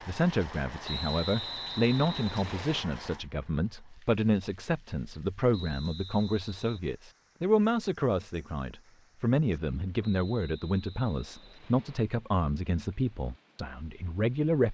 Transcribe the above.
The center of gravity, however, lay not in composition of such a government, but in its acceptance of the program of the Congress of Soviets. "They will massacre us!" they cried, for many of them had given their word at the Winter Palace not to take up arms against the people. In regular